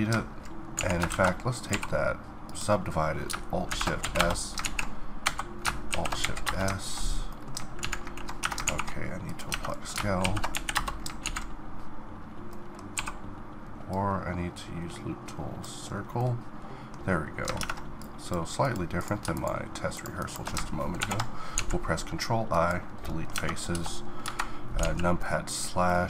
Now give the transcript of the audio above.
it. And in fact, let's take that, subdivide it, Alt-Shift-S, Alt-Shift-S. Okay, I need to apply scale. Or I need to use loop tool, circle. There we go. So slightly different than my test rehearsal just a moment ago. We'll press Control-I, delete faces, numpad